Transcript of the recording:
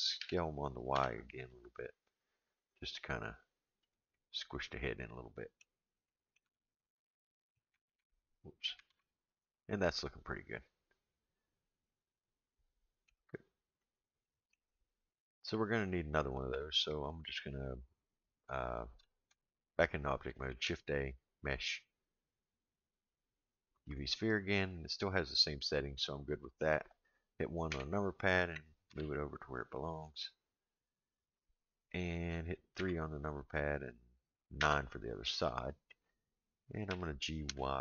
scale them on the Y again a little bit, just to kind of squish the head in a little bit. Oops. And that's looking pretty good. Good. So we're going to need another one of those. So I'm just going to back in object mode, Shift A, Mesh, UV Sphere again. It still has the same settings, so I'm good with that. Hit 1 on a number pad and move it over to where it belongs. And hit 3 on the number pad and 9 for the other side. And I'm going to GY